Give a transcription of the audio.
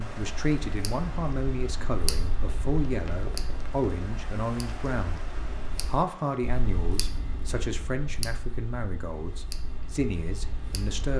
was treated in one harmonious colouring of full yellow, orange and orange-brown. Half-hardy annuals, such as French and African marigolds, zinnias and nasturtiums,